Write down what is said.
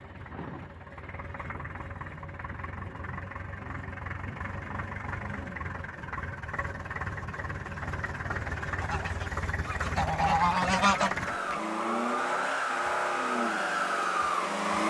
(no speech)